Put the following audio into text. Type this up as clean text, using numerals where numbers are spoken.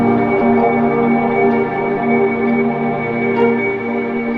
(no speech)